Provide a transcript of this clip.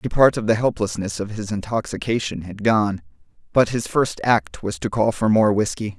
Part of the helplessness of his intoxication had gone, but his first act was to call for more whiskey.